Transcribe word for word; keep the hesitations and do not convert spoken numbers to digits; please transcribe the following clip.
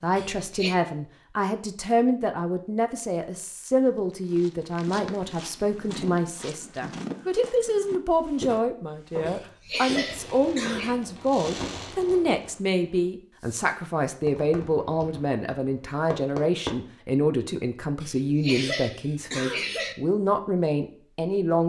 I trust in heaven. I had determined that I would never say a syllable to you that I might not have spoken to my sister. But if this isn't a Popenjoy, my dear, and it's all in the hands of God, then the next may be. And sacrifice the available armed men of an entire generation in order to encompass a union with their kinsfolk will not remain any longer